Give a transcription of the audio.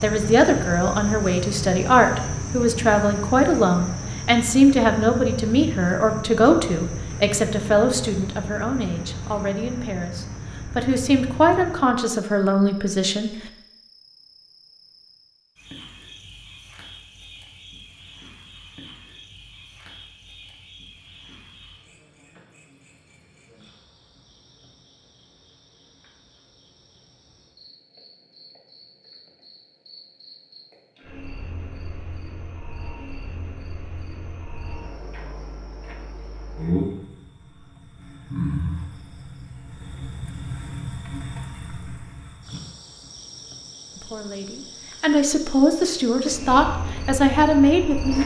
There was the other girl on her way to study art, who was traveling quite alone and seemed to have nobody to meet her or to go to, except a fellow student of her own age, already in Paris, but who seemed quite unconscious of her lonely position. Poor lady. And I suppose the stewardess thought, as I had a maid with me,